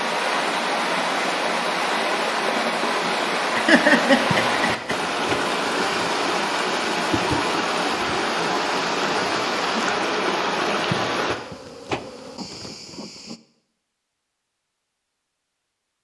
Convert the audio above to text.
(no speech)